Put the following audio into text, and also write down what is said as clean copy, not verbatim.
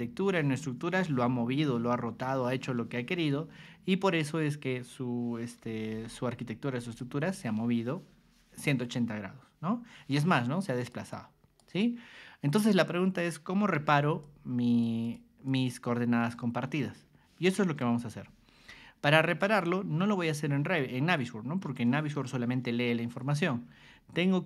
arquitectura, en estructuras, lo ha movido, lo ha rotado, ha hecho lo que ha querido, y por eso es que su arquitectura, su estructura se ha movido 180 grados, ¿no? Y es más, ¿no? Se ha desplazado, ¿sí? Entonces la pregunta es, ¿cómo reparo mis coordenadas compartidas? Y eso es lo que vamos a hacer. Para repararlo, no lo voy a hacer en Navisworks, ¿no? Porque Navisworks solamente lee la información. Tengo